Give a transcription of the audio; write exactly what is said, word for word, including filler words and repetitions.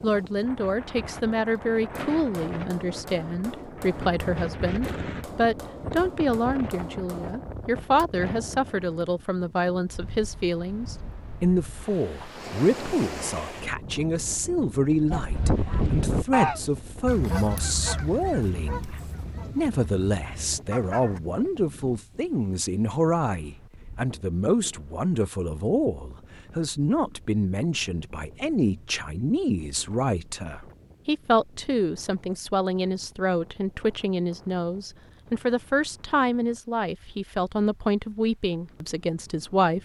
"Lord Lindor takes the matter very coolly, understand," replied her husband. "But don't be alarmed, dear Julia. Your father has suffered a little from the violence of his feelings. In the fall, ripples are catching a silvery light, and threads of foam are swirling. Nevertheless, there are wonderful things in Horai, and the most wonderful of all has not been mentioned by any Chinese writer." He felt, too, something swelling in his throat and twitching in his nose, and for the first time in his life he felt on the point of weeping against his wife.